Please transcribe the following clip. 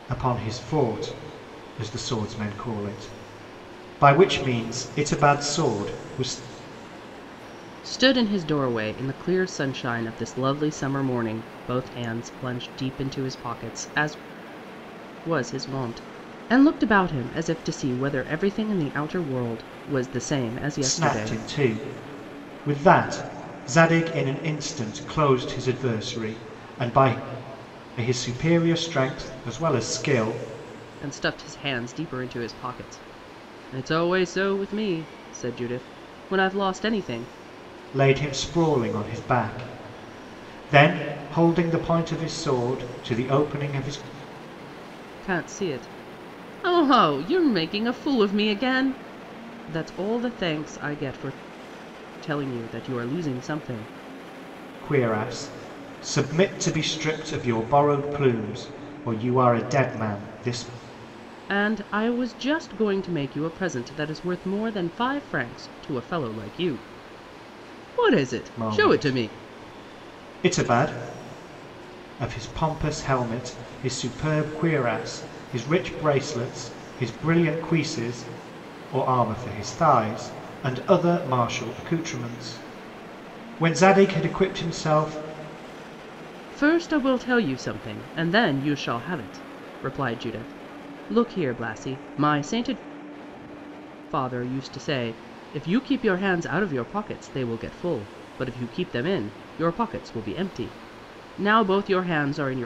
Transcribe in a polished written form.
upon his fort, as the swordsmen call it, by which means Itobad's sword was stood in his doorway in the clear sunshine of this lovely summer morning, both hands plunged deep into his pockets, as was his wont, and looked about him as if to see whether everything in the outer world was the same as yesterday. Snapped in two. With that, Zadig in an instant closed his adversary, and by his superior strength as well as skill, and stuffed his hands deeper into his pockets. "It's always so with me," said Judith, "when I've lost anything," laid him sprawling on his back. Then, holding the point of his sword to the opening of his... "Can't see it." "Oh, you're making a fool of me again." "That's all the thanks I get for telling you that you are losing something." "Cuirass, submit to be stripped of your borrowed plumes, or you are a dead man this..." "And I was just going to make you a present that is worth more than 5 francs to a fellow like you." "What is it? Show it to me." Itobad, of his pompous helmet, his superb cuirass, his rich bracelets, his brilliant cuisses, or armour for his thighs, and other martial accoutrements. When Zadig had equipped himself... "First I will tell you something, and then you shall have it," replied Judith. "Look here, Blassie, my sainted father used to say, if you keep your hands out of your pockets, they will get full, but if you keep them in, your pockets will be empty. Now both your hands are in your